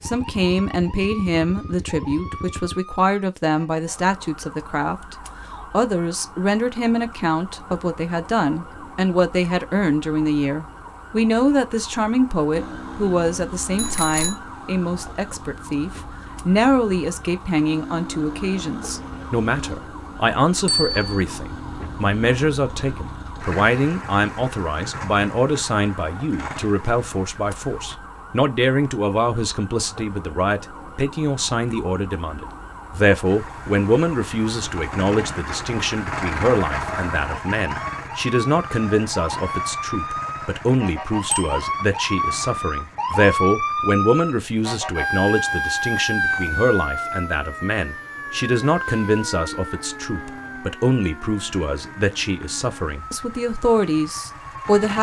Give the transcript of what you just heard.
Some came and paid him the tribute which was required of them by the statutes of the craft. Others rendered him an account of what they had done, and what they had earned during the year. We know that this charming poet, who was at the same time a most expert thief, narrowly escaped hanging on 2 occasions. No matter. I answer for everything. My measures are taken, providing I am authorized by an order signed by you to repel force by force. Not daring to avow his complicity with the riot, Pétion signed the order demanded. Therefore, when woman refuses to acknowledge the distinction between her life and that of men, she does not convince us of its truth, but only proves to us that she is suffering. Therefore, when woman refuses to acknowledge the distinction between her life and that of men, she does not convince us of its truth, but only proves to us that she is suffering. With the authorities, or the